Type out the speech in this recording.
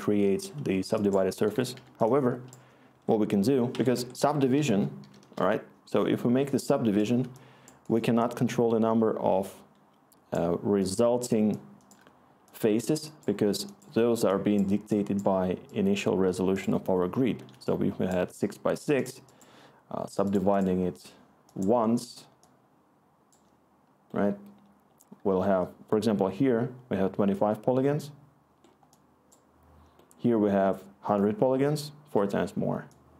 creates the subdivided surface. However, what we can do, because subdivision, all right, so if we make the subdivision, we cannot control the number of resulting faces, because those are being dictated by initial resolution of our grid. So if we had 6 by 6, subdividing it once, right, we'll have, for example, here we have 25 polygons. Here we have 100 polygons, 4 times more.